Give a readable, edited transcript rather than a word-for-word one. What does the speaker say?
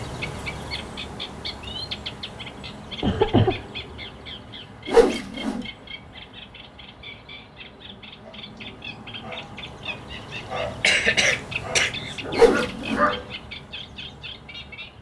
(no speech)